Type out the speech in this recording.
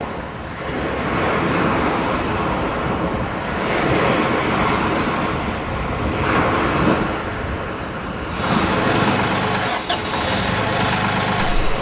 (no speech)